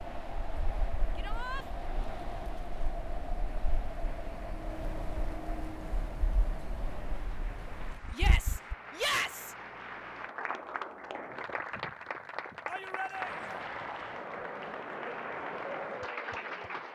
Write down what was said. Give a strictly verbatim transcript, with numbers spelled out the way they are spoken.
(no speech)